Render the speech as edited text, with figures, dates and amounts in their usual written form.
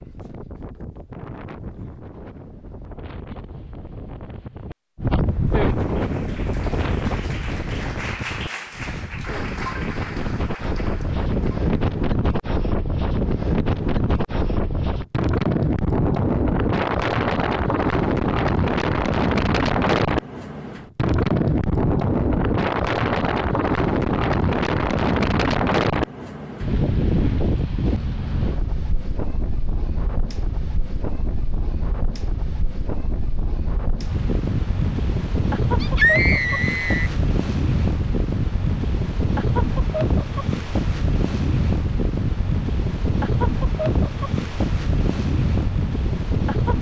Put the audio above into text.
(no speech)